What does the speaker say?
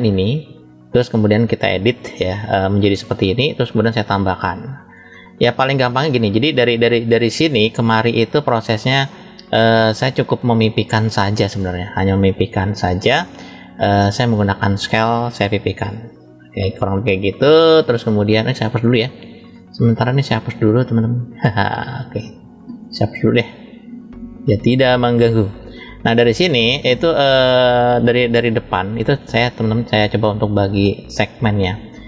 ini, terus kemudian kita edit ya menjadi seperti ini, terus kemudian saya tambahkan. Ya paling gampangnya gini, jadi dari sini kemari itu prosesnya saya cukup memimpikan saja sebenarnya, hanya memimpikan saja. Saya menggunakan scale, saya pipikan. Oke, kurang kayak gitu. Terus kemudian saya hapus dulu ya. Sementara ini saya hapus dulu teman-teman. Oke, saya hapus dulu deh. Ya tidak mengganggu. Nah dari sini itu dari depan itu saya teman-teman saya coba untuk bagi segmennya.